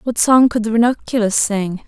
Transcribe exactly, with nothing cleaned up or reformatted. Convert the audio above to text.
What song could the rhinoculus sing?